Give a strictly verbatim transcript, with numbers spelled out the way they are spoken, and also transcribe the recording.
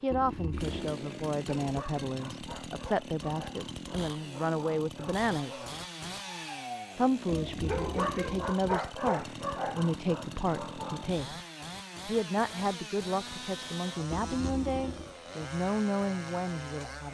He had often pushed overboard banana peddlers, upset their baskets, and then run away with the bananas. Some foolish people think they take another's part when they take the part they take. If he had not had the good luck to catch the monkey napping one day, there's no knowing when he would have caught